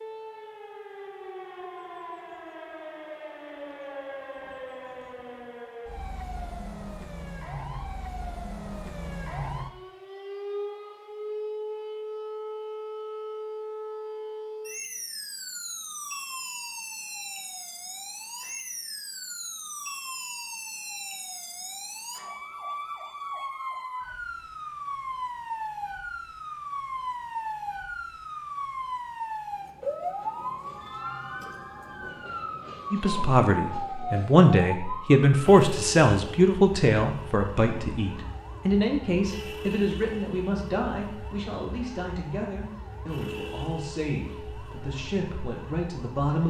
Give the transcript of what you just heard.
Deepest poverty, and one day he had been forced to sell his beautiful tail for a bite to eat. And in any case, if it is written that we must die, we shall at least die together, in which we're all saved. But the ship went right to the bottom of